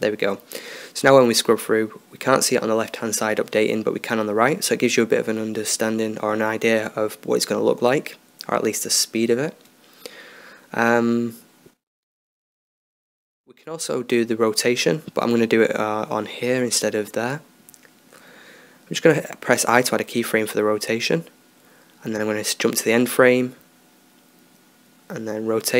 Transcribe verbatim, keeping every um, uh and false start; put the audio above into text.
There we go. So now when we scrub through, we can't see it on the left hand side updating, but we can on the right, so it gives you a bit of an understanding or an idea of what it's going to look like, or at least the speed of it. Um, we can also do the rotation, but I'm going to do it uh, on here instead of there. I'm just going to press I to add a keyframe for the rotation, and then I'm going to jump to the end frame and then rotate.